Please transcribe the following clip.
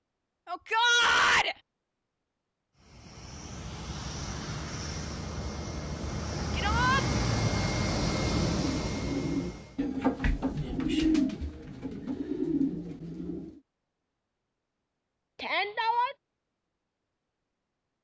Oh, God! Get off! $10?